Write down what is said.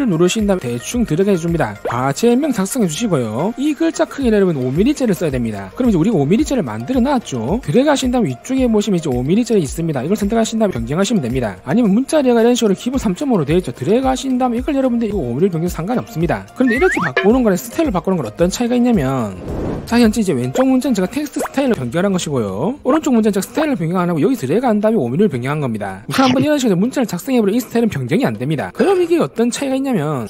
누르신 다음에 대충 들어가 해줍니다. 과제명 작성해 주시고요. 이 글자 크기는 여러분 5mm짜리를 써야 됩니다. 그럼 이제 우리가 5mm짜리를 만들어 놨죠. 들어가신 다음에 위쪽에 보시면 이제 5mm짜리 있습니다. 이걸 선택하신 다음에 변경하시면 됩니다. 아니면 문자리가 이런 식으로 기본 3.5로 되어 있죠. 들어가신 다음에 이걸 여러분들 이거 5mm 변경 상관이 없습니다. 그런데 이렇게 바꾸는 거랑 스타일을 바꾸는 건 어떤 차이가 있냐면, 자, 현재 이제 왼쪽 문제는 제가 텍스트 스타일을 변경한 것이고요. 오른쪽 문제는 제가 스타일을 변경 안 하고 여기 들어간 다음에 5mm를 변경한 겁니다. 우선 한번 이런 식으로 문자를 작성해버리면 이 스타일은 변경이 안 됩니다. 그럼 이게 어떤 차이가 있냐면,